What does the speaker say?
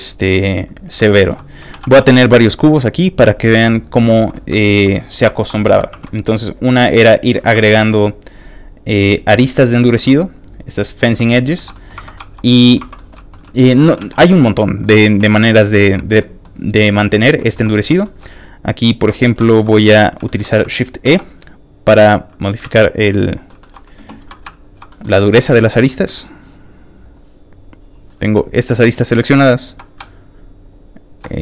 severo. Voy a tener varios cubos aquí para que vean cómo se acostumbraba. Entonces una era ir agregando aristas de endurecido, estas fencing edges, y no, hay un montón de maneras de mantener este endurecido. Aquí por ejemplo voy a utilizar Shift E para modificar la dureza de las aristas. Tengo estas aristas seleccionadas.